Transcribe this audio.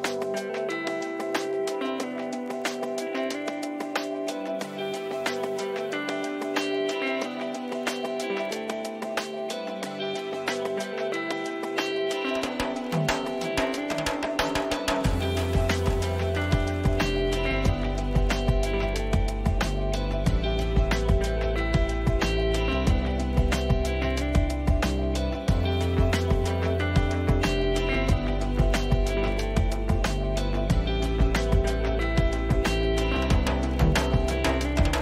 (no speech)